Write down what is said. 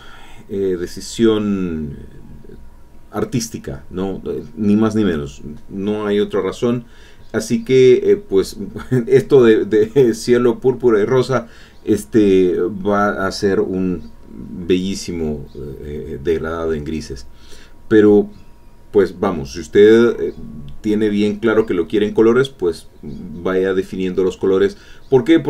decisión artística, ¿no? Ni más ni menos, no hay otra razón. Así que pues esto de Cielo Púrpura y Rosa va a ser un bellísimo degradado en grises. Pero pues vamos, si usted tiene bien claro que lo quiere en colores, pues vaya definiendo los colores. ¿Por qué?